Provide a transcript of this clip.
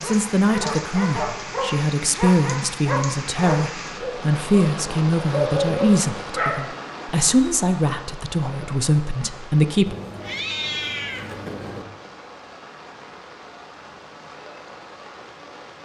Since the night of the crime, she had experienced feelings of terror, and fears came over her that are easily to be overcome. As soon as I rapped at the door, it was opened, and the keeper...